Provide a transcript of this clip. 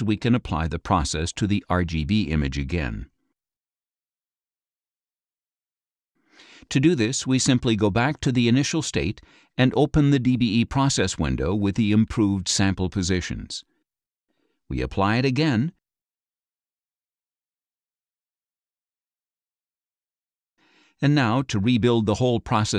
we can apply the process to the RGB image again. To do this, we simply go back to the initial state and open the DBE process window with the improved sample positions. We apply it again, and now to rebuild the whole process